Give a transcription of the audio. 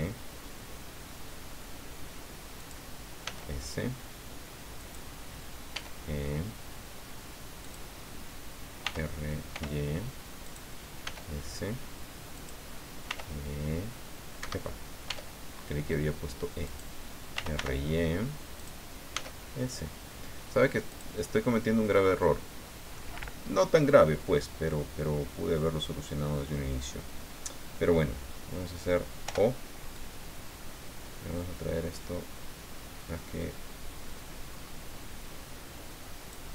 S, E, R, Y, S, E, epa, creí que había puesto E, R, Y, S. Sabe que estoy cometiendo un grave error. No tan grave pues, pero pude haberlo solucionado desde un inicio. Pero bueno, vamos a hacer O. Vamos a traer esto a que